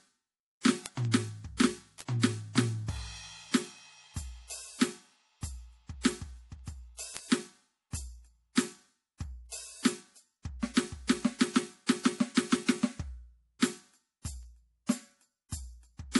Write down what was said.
(no speech)